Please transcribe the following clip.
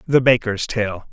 The Baker's Tale.